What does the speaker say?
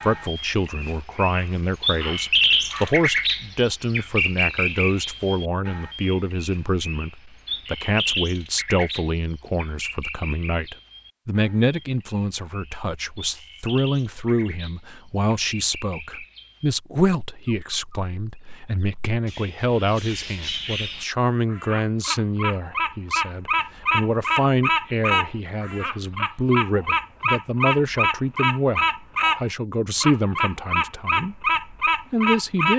Fretful children were crying in their cradles. The horse destined for the knacker dozed forlorn in the field of his imprisonment. The cats waited stealthily in corners for the coming night. The magnetic influence of her touch was thrilling through him while she spoke. "Miss Gwilt!" he exclaimed, and mechanically held out his hand. "What a charming grand seigneur," he said, "and what a fine air he had with his blue ribbon. That the mother shall treat them well. I shall go to see them from time to time." And this he did.